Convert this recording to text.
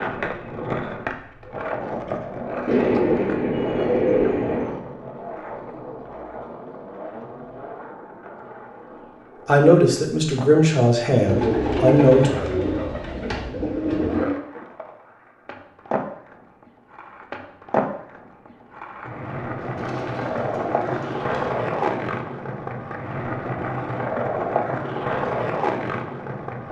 I noticed that Mr. Grimshaw's hand, unknown to him,